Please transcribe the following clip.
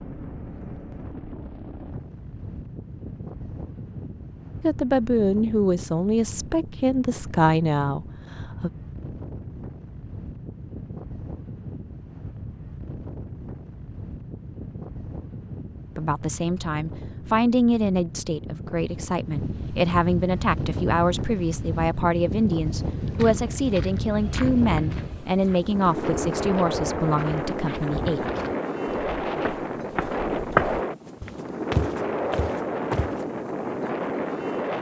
At the baboon, who was only a speck in the sky now. About the same time, finding it in a state of great excitement, it having been attacked a few hours previously by a party of Indians, who had succeeded in killing 2 men and in making off with 60 horses belonging to Company 8.